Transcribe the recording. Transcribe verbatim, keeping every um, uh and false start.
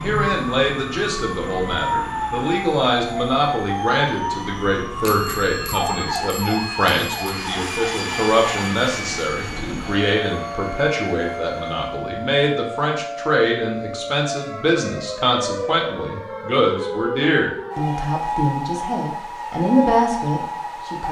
Herein lay the gist of the whole matter. The legalized monopoly granted to the great fur trade companies of New France was the official corruption necessary to create and perpetuate that monopoly, made the French trade an expensive business. Consequently, goods were dear. And the top thing just held, and in the basket, she